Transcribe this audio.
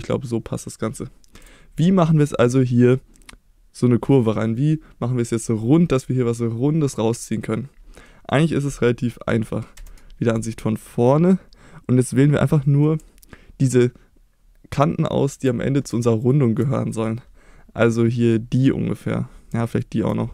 Ich glaube, so passt das Ganze. Wie machen wir es also hier so eine Kurve rein? Wie machen wir es jetzt so rund, dass wir hier was so Rundes rausziehen können? Eigentlich ist es relativ einfach. Wieder Ansicht von vorne. Und jetzt wählen wir einfach nur diese Kanten aus, die am Ende zu unserer Rundung gehören sollen. Also hier die ungefähr. Ja, vielleicht die auch noch.